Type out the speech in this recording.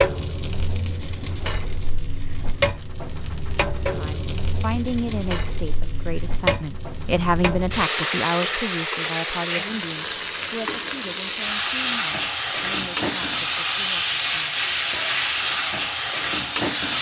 finding it in a state of great excitement, it having been attacked a few hours previously by a party of Indians, who had succeeded in killing 2 men and in making off with 50 horses too.